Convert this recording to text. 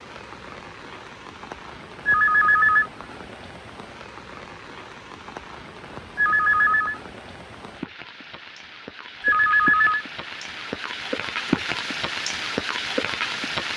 (no speech)